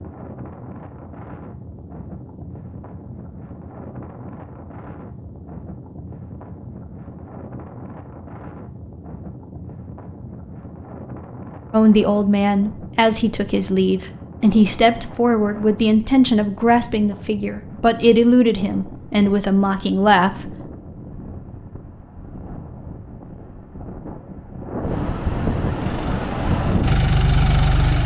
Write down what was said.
groaned the old man as he took his leave, and he stepped forward with the intention of grasping the figure, but it eluded him, and with a mocking laugh,